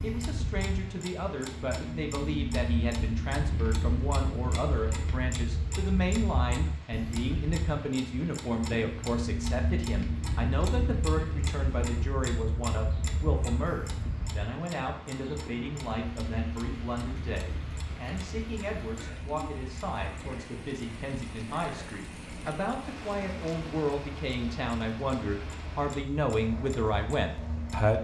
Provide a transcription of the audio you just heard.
He was a stranger to the others, but they believed that he had been transferred from one or other of the branches to the main line, and being in the company's uniform, they of course accepted him. I know that the verdict returned by the jury was one of willful murder. Then I went out into the fading light of that brief London day, and seeking Edwards, walked at his side towards the busy Kensington High Street. About the quiet old world decaying town I wandered, hardly knowing whither I went.